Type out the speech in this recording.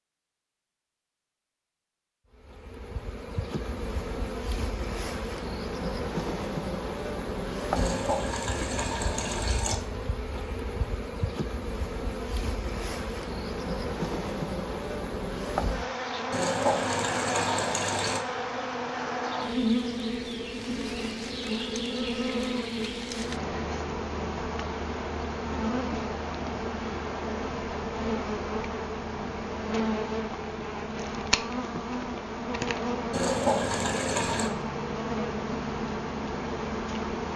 (no speech)